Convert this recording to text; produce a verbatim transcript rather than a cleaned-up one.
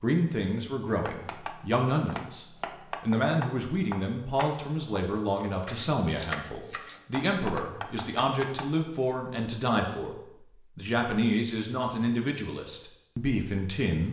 Green things were growing, young onions, and the man who was weeding them paused from his labor long enough to sell me a handful. The Emperor is the object to live for and to die for. The Japanese is not an individualist. Beef in tin